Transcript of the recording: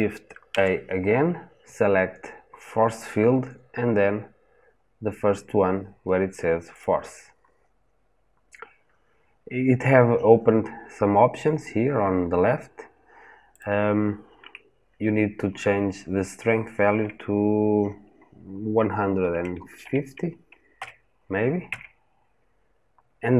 Shift A again, select force field and then the first one where it says force. It have opened some options here on the left. You need to change the strength value to 150 maybe, and